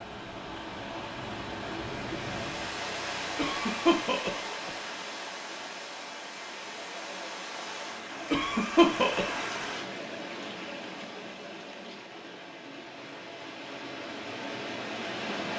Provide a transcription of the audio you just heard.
(no speech)